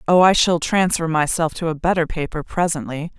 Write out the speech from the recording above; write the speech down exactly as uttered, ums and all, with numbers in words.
Oh, I shall transfer myself to a better paper presently.